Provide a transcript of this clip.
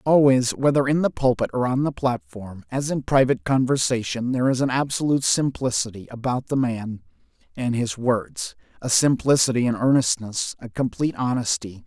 Always, whether in the pulpit or on the platform, as in private conversation, there is an absolute simplicity about the man and his words, a simplicity and earnestness, a complete honesty,